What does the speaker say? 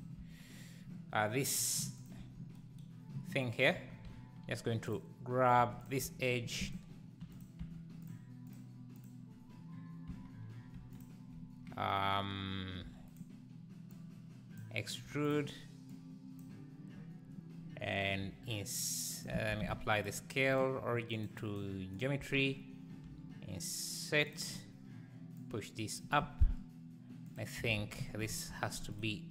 this thing here. Just going to grab this edge. Extrude and let me apply the scale origin to geometry, insert, push this up. I think this has to be